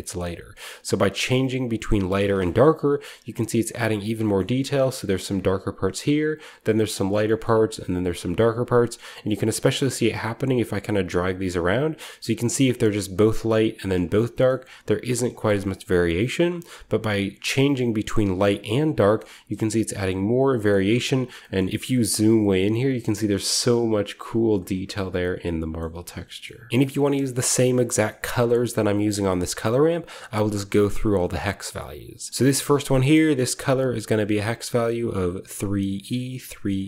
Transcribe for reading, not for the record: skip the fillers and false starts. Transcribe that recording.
it's lighter. So by changing between lighter and darker, you can see it's adding even more detail. So there's some darker parts here, then there's some lighter parts, and then there's some darker parts. And you can especially see it happening if I kind of drag these around. So you can see if they're just both light and then both dark, there isn't quite as much variation. But by changing between light and dark, you can see it's adding more variation. And if you zoom way in here, you can see there's so much cool detail there in the marble texture. And if you want to use the same exact colors that I'm using on this color ramp, I will just go through all the hex values. So this first one here, this color is going to be a hex value of 3E3